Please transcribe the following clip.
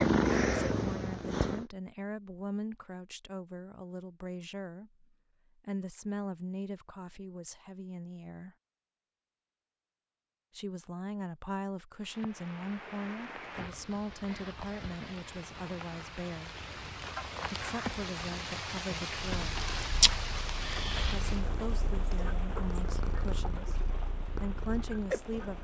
Across the corner of the tent an Arab woman crouched over a little brazier, and the smell of native coffee was heavy in the air. She was lying on a pile of cushions in one corner of a small tented apartment which was otherwise bare, except for the rug that covered the floor. Pressing closely to him amongst the cushions, and clenching the sleeve of